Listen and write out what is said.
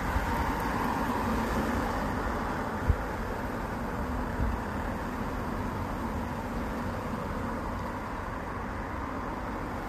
(no speech)